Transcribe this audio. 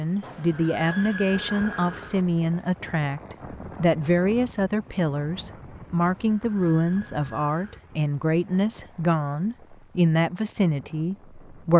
did the abnegation of Simeon attract, that various other pillars, marking the ruins of art and greatness gone in that vicinity, were